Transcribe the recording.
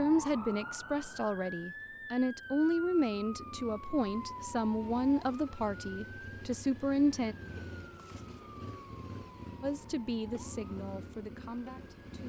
terms had been expressed already, and it only remained to appoint some one of the party to superintend was to be the signal for the combat to